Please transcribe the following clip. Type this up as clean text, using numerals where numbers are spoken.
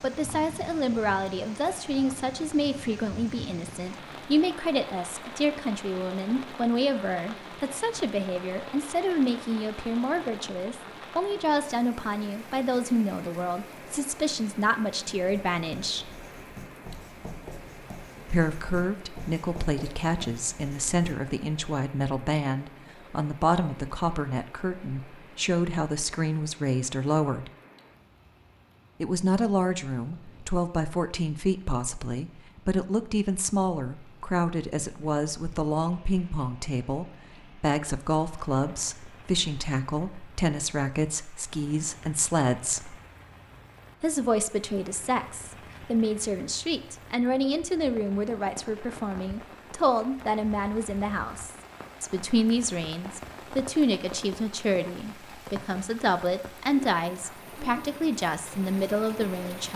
But besides the illiberality of thus treating such as may frequently be innocent, you may credit us, dear countrywomen, when we aver that such a behavior, instead of making you appear more virtuous, only draws down upon you, by those who know the world, suspicions not much to your advantage. A pair of curved, nickel-plated catches in the center of the inch-wide metal band on the bottom of the copper net curtain showed how the screen was raised or lowered. It was not a large room, 12 by 14 feet possibly, but it looked even smaller, crowded as it was with the long ping-pong table, bags of golf clubs, fishing tackle, tennis rackets, skis, and sleds. His voice betrayed his sex. The maidservant shrieked, and running into the room where the rites were performing, told that a man was in the house. Between these reigns, the tunic achieves maturity, becomes a doublet, and dies, practically just in the middle of the reigning child.